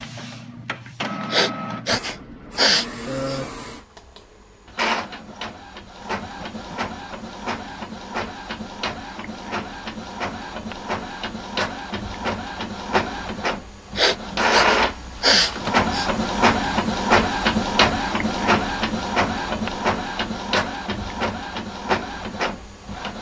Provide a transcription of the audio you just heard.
Uh,